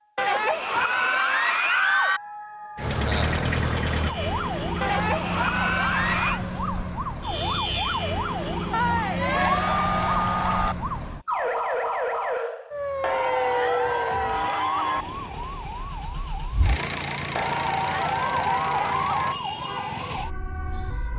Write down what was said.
(no speech)